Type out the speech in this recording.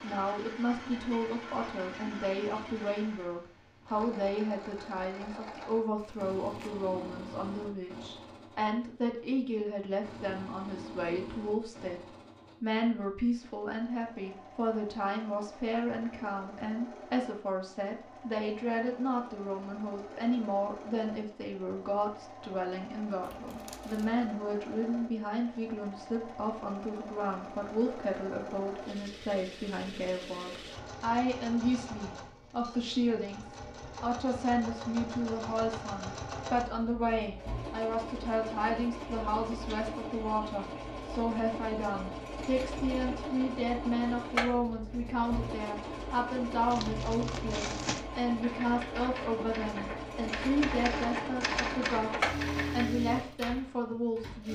Now it must be told of Otto and they of the Wainburg, how they had the tidings of the overthrow of the Romans on the ridge, and that Egil had left them on his way to Wulfstead. Men were peaceful and happy, for the time was fair and calm, and, as aforesaid, they dreaded not the Roman host any more than if they were gods dwelling in Godhold. The man who had ridden behind Wiglund slipped off onto the ground, but Wolfkettel abode in his place behind Geirborg. I am Gisli, of the Shieldings. Otto sendeth me to the Holsand, but on the way I was to tell tidings to the houses west of the water. So have I done. 63 dead men of the Romans we counted there, up and down with old spears, and we cast earth over them, and 3 dead bastards of the gods, and we left them for the wolves to